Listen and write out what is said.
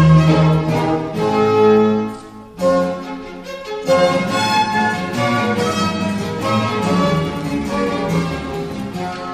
(no speech)